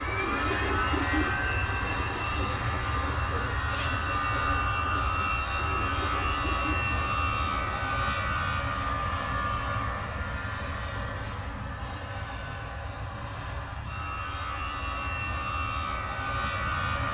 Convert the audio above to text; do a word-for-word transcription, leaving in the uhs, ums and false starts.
(no speech)